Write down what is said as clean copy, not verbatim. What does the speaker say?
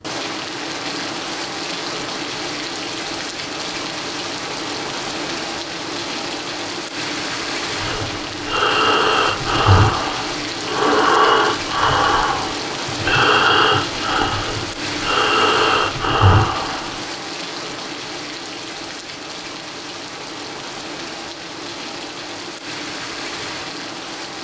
(no speech)